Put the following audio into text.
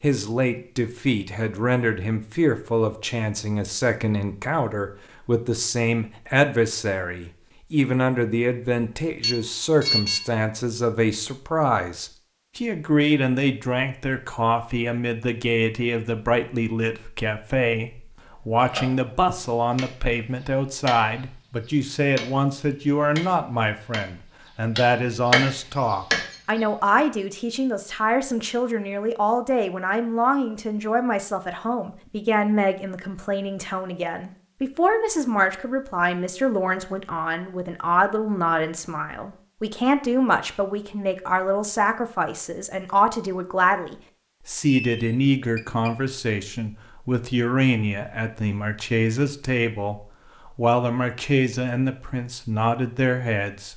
His late defeat had rendered him fearful of chancing a second encounter with the same adversary, even under the advantageous circumstances of a surprise. He agreed, and they drank their coffee amid the gaiety of the brightly lit cafe, watching the bustle on the pavement outside. "But you say at once that you are not my friend, and that is honest talk." "I know I do, teaching those tiresome children nearly all day when I am longing to enjoy myself at home," began Meg in the complaining tone again. Before Mrs. March could reply, Mr. Lawrence went on with an odd little nod and smile. "We can't do much, but we can make our little sacrifices, and ought to do it gladly." Seated in eager conversation with Urania at the Marchesa's table, while the Marchesa and the Prince nodded their heads,